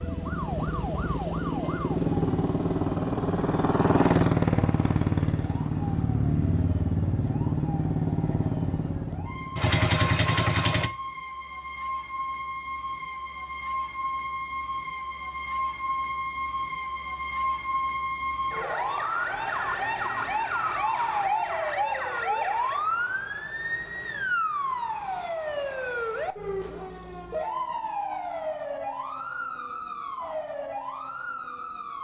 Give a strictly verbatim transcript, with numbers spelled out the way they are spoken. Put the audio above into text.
(no speech)